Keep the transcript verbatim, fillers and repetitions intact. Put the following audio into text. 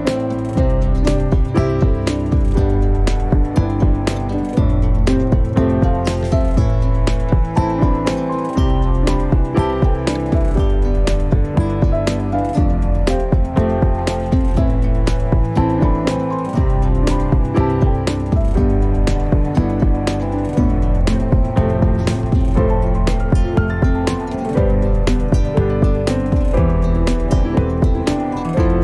(no speech)